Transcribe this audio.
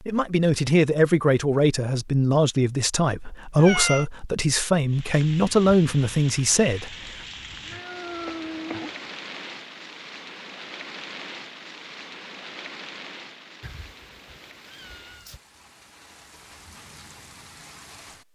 It might be noted here that every great orator has been largely of this type, and also that his fame came not alone from the things he said.